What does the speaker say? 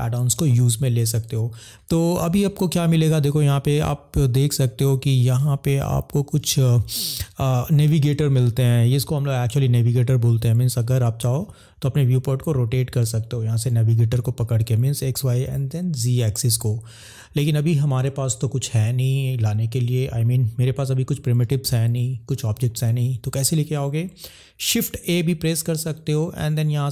Add-ons को use में ले सकते हो। तो अभी आपको क्या मिलेगा, देखो यहाँ पे आप देख सकते हो कि यहाँ पे आपको कुछ नेविगेटर मिलते हैं। ये इसको हम लोग एक्चुअली नेविगेटर बोलते हैं। मीन्स अगर आप चाहो तो अपने व्यू पॉइंट को रोटेट कर सकते हो यहाँ से नेविगेटर को पकड़ के, means x Y and then ji axis को। लेकिन अभी हमारे पास तो कुछ है नहीं लाने के लिए, मेरे पास अभी कुछ प्रिमिटिव्स है नहीं, कुछ ऑब्जेक्ट्स है नहीं, तो कैसे लेके आओगे? शिफ्ट ए भी प्रेस कर सकते हो एंड देन यहाँ